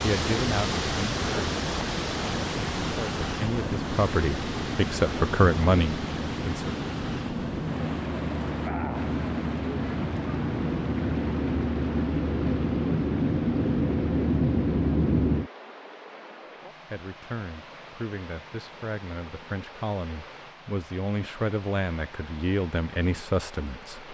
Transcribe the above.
He had given out any of his property, except for current money, concerning. Had returned, proving that this fragment of the French colony was the only shred of land that could yield them any sustenance.